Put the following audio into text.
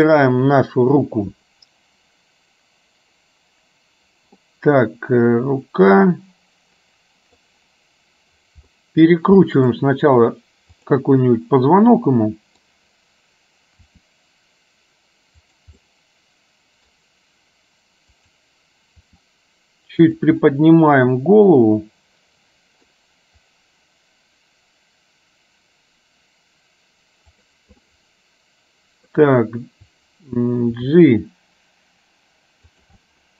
Убираем нашу руку. Так, рука. Перекручиваем сначала какой-нибудь позвонок ему. Чуть приподнимаем голову. Так, G.